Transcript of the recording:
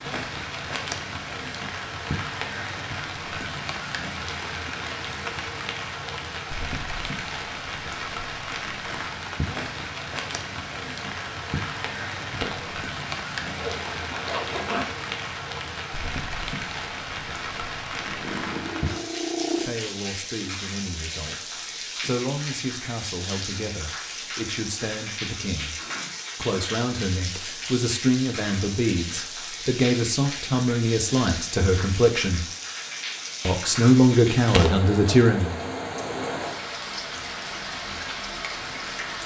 Sail or speed in any result, so long as his castle held together, it should stand for the king. Close round her neck was a string of amber beads that gave a soft harmonious light to her complexion. Ox no longer cowered under the tyranny.